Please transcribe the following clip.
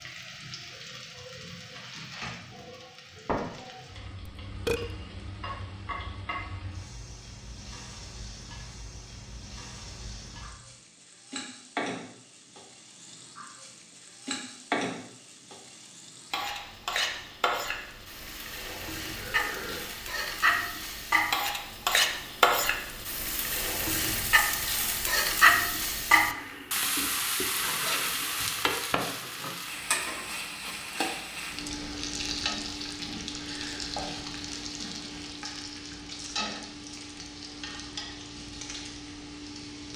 (no speech)